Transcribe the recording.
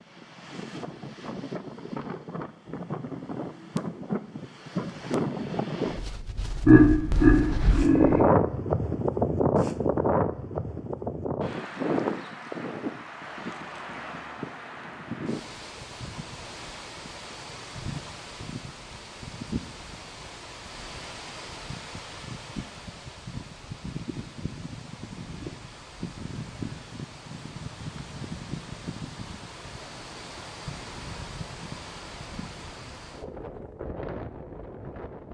(no speech)